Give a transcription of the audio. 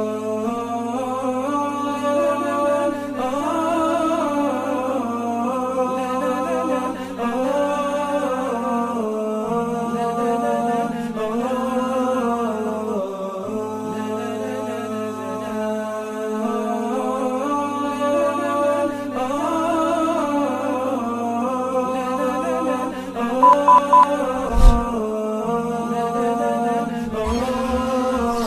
(no speech)